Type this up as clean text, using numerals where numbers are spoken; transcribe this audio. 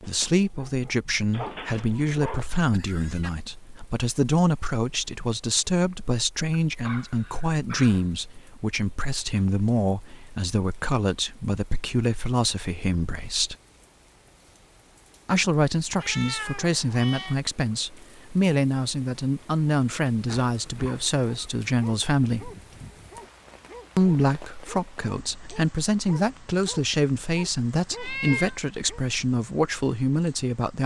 The sleep of the Egyptian had been usually profound during the night, but as the dawn approached it was disturbed by strange and unquiet dreams, which impressed him the more as they were coloured by the peculiar philosophy he embraced. I shall write instructions for tracing them at my expense, merely announcing that an unknown friend desires to be of service to the General's family. Black frock coats, and presenting that closely shaven face and that inveterate expression of watchful humility about the